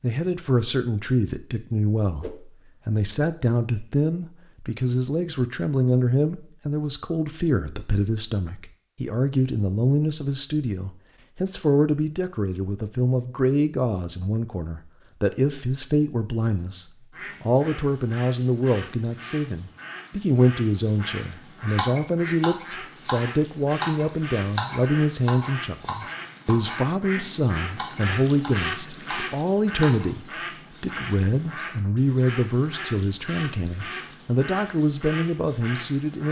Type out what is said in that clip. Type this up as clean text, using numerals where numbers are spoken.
They headed for a certain tree that Dick knew well, and they sat down to Thin because his legs were trembling under him and there was cold fear at the pit of his stomach. He argued in the loneliness of his studio, henceforward to be decorated with a film of gray gauze in one corner, that if his fate were blindness, all the Torpenhows in the world could not save him. Dickie went to his own chair, and as often as he looked, saw Dick walking up and down, rubbing his hands and chuckling. His Father, Son, and Holy Ghost, to all eternity. Dick read and reread the verse till his turn came, and the doctor was bending above him, seated in